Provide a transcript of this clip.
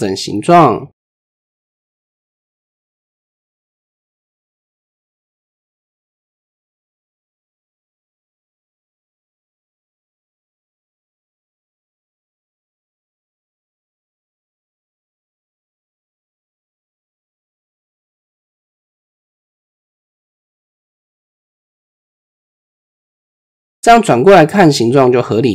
整形状。这样转过来看形状就合理。